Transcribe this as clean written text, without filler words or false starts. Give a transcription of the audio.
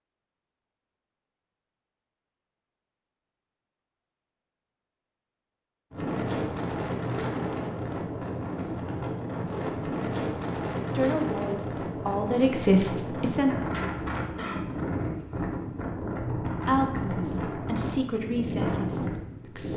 External world, all that exists is alcoves and secret recesses.